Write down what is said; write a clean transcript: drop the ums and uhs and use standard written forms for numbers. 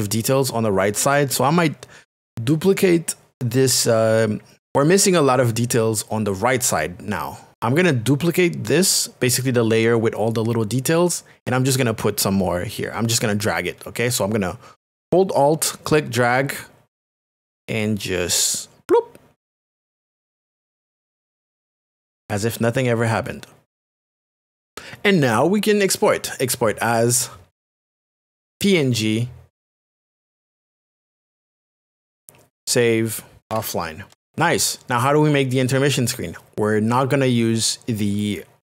details on the right side. So I might duplicate this. We're missing a lot of details on the right side now. I'm going to duplicate this, basically the layer with all the little details, and I'm just going to put some more here. I'm just going to drag it. Okay, so I'm going to hold Alt, click, drag, and just bloop. As if nothing ever happened. And now we can export as PNG, save, offline. Nice. Now, how do we make the intermission screen? We're not going to use the